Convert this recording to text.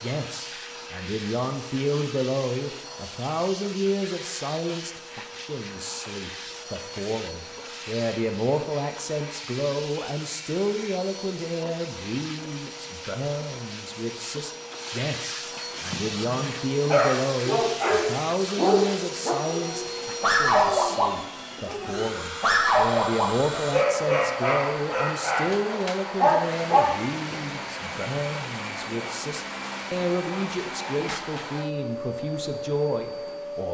Yes, and in yon field below, 1,000 years of silenced factions sleep before, where the immortal accents glow, and still the eloquent air breathes, burns with yes, and in yon field below, 1,000 years of silenced factions sleep before, where the immortal accents glow, and still the eloquent air breathes, burns with air of Egypt's graceful queen, profuse of joy, or